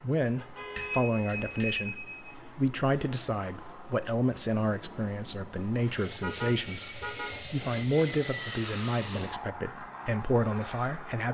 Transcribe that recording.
When, following our definition, we tried to decide what elements in our experience are of the nature of sensations, we find more difficulty than might have been expected, and pour it on the fire and have